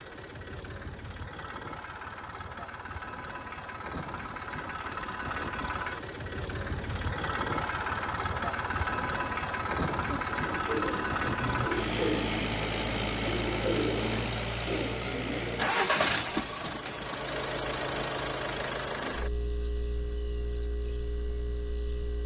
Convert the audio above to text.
(no speech)